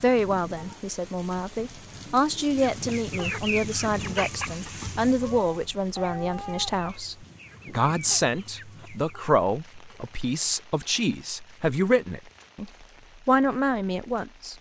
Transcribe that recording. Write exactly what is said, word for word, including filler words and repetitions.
"Very well, then," he said more mildly. "Ask Juliet to meet me on the other side of the Rexton, under the wall which runs around the unfinished house." "God sent the crow a piece of cheese. Have you written it?" "Why not marry me at once?